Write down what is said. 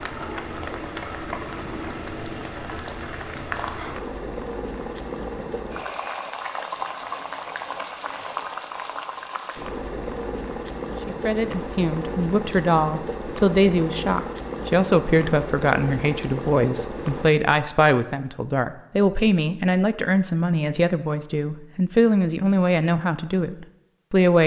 She fretted and fumed and whipped her doll, till Daisy was shocked. She also appeared to have forgotten her hatred of boys, and played I Spy with them till dark. "They will pay me, and I'd like to earn some money as the other boys do, and fiddling is the only way I know how to do it." "Flee away